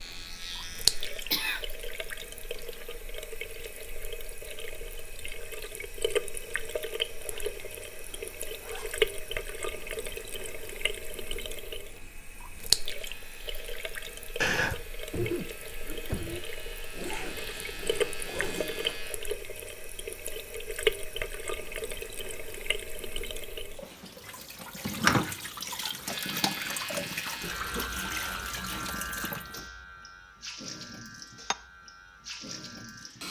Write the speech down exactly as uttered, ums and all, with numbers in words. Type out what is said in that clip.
(no speech)